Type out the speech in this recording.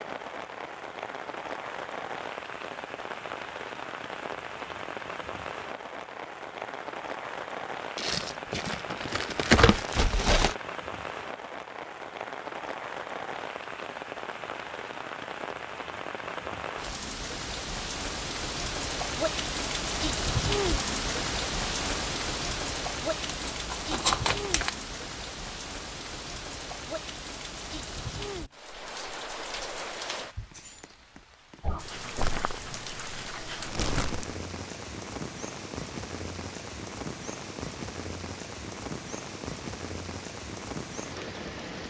(no speech)